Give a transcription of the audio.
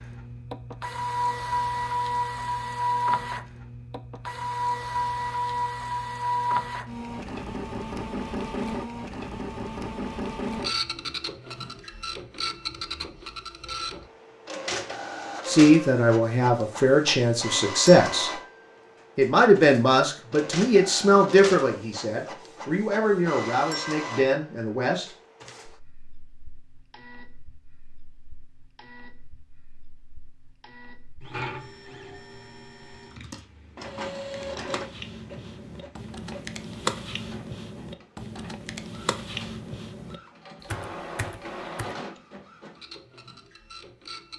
See that I will have a fair chance of success. It might have been musk, but to me it smelled differently, he said. Were you ever near a rattlesnake den in the West?